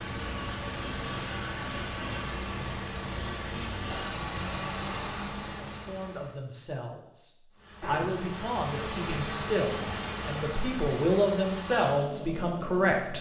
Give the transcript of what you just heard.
Informed of themselves. I will be fond of keeping still, and the people will of themselves become correct.